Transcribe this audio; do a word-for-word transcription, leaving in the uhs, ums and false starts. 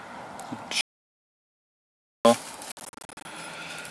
(no speech)